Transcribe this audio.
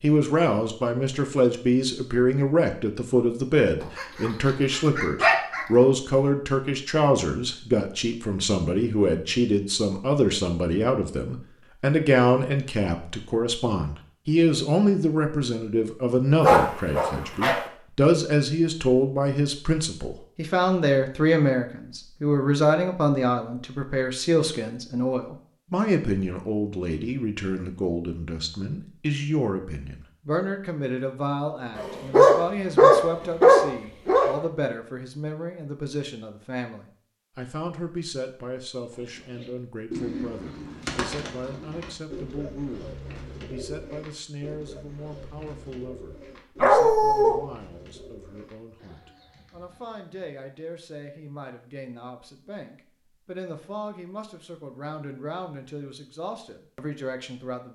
He was roused by Mr. Fledgeby's appearing erect at the foot of the bed, in Turkish slippers, rose-colored Turkish trousers, got cheap from somebody who had cheated some other somebody out of them, and a gown and cap to correspond. "He is only the representative of another," cried Fledgeby. "Does as he is told by his principal." He found there 3 Americans, who were residing upon the island to prepare sealskins and oil. "My opinion, old lady," returned the Golden Dustman, "is your opinion. Bernard committed a vile act, and his body has been swept out to sea, all the better for his memory and the position of the family. I found her beset by a selfish and ungrateful brother, beset by an unacceptable ruler, beset by the snares of a more powerful lover, beset by the wiles of her own heart. On a fine day, I dare say he might have gained the opposite bank, but in the fog he must have circled round and round until he was exhausted, every direction throughout the